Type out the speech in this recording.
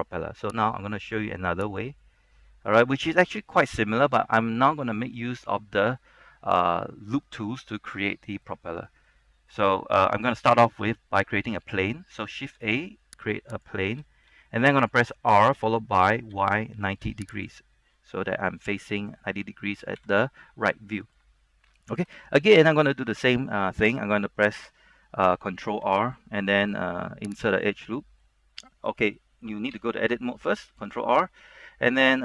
propeller. So now I'm going to show you another way, alright, which is actually quite similar, but I'm now going to make use of the loop tools to create the propeller. So I'm going to start off by creating a plane. So Shift A, create a plane, and then I'm going to press R followed by Y 90 degrees so that I'm facing 90 degrees at the right view. Okay, again I'm going to do the same thing. I'm going to press Control R and then insert an edge loop. Okay, you need to go to edit mode first, Control R, and then